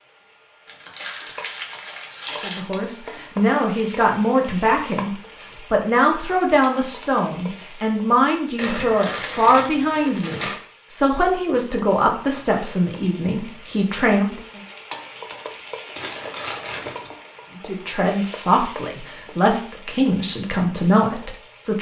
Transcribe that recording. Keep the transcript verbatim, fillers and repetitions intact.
said the Horse. "Now he's got more to back him. But now throw down the stone, and mind you throw it far behind me." So when he was to go up the steps in the evening, he tramped and to tread softly, lest the King should come to know it.